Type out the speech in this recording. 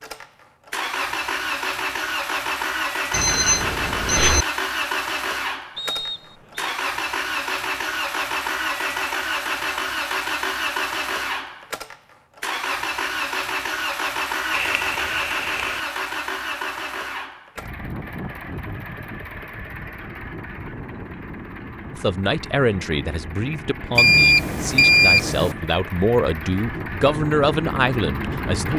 Of knight-errantry that has breathed upon thee, seat thyself without more ado governor of an island, as though